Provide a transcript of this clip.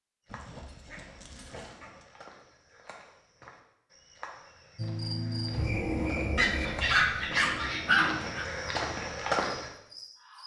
(no speech)